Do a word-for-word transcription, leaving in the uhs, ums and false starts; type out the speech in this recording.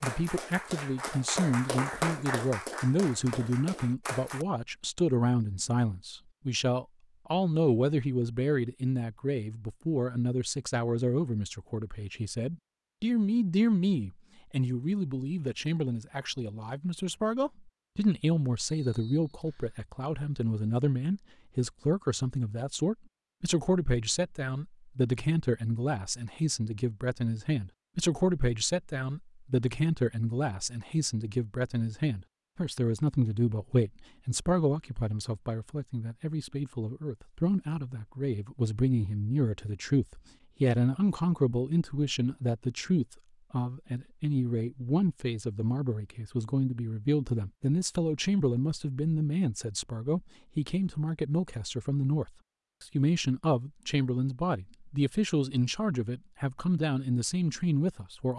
The people actively consumed went quietly to work, and those who could do nothing but watch stood around in silence. We shall all know whether he was buried in that grave before another six hours are over, Mister Quarterpage, he said. Dear me, dear me. And you really believe that Chamberlain is actually alive, Mister Spargo? Didn't Aylmore say that the real culprit at Cloudhampton was another man, his clerk or something of that sort? Mister Quarterpage set down the decanter and glass and hastened to give Breton his hand. Mister Quarterpage set down the decanter and glass and hastened to give Breton his hand. First, there was nothing to do but wait, and Spargo occupied himself by reflecting that every spadeful of earth thrown out of that grave was bringing him nearer to the truth. He had an unconquerable intuition that the truth of, at any rate, one phase of the Marbury case was going to be revealed to them. Then this fellow Chamberlain must have been the man, said Spargo. He came to Market Milcaster from the north. Exhumation of Chamberlain's body. The officials in charge of it have come down in the same train with us. We're